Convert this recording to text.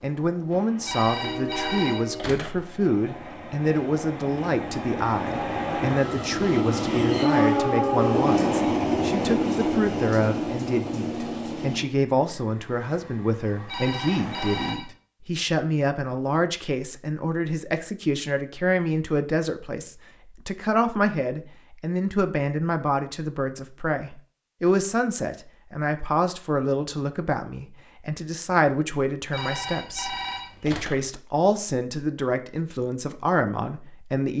And when the woman saw that the tree was good for food, and that it was a delight to the eye, and that the tree was to be desired to make one wise, she took of the fruit thereof, and did eat. And she gave also unto her husband with her, and he did eat. He shut me up in a large case, and ordered his executioner to carry me into a desert place, to cut off my head, and then to abandon my body to the birds of prey. It was sunset, and I paused for a little to look about me, and to decide which way to turn my steps. They traced all sin to the direct influence of Ahriman and the